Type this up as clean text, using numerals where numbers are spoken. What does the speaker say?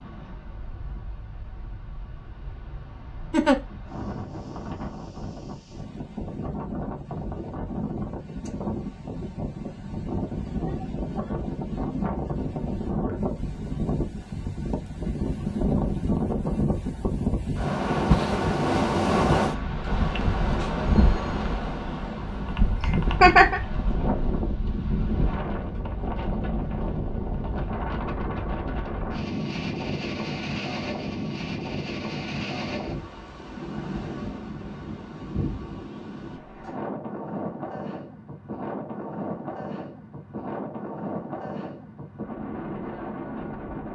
(no speech)